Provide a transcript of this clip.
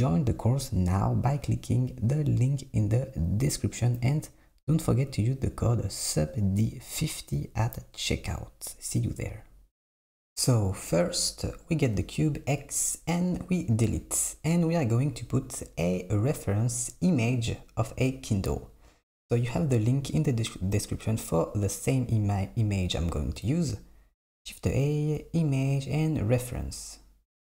Join the course now by clicking the link in the description, and don't forget to use the code SUBD50 at checkout. See you there. So first we get the cube X and we delete, and we are going to put a reference image of a Kindle. So you have the link in the description for the same image I'm going to use. Shift A, image and reference.